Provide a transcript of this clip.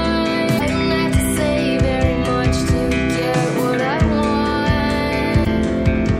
(no speech)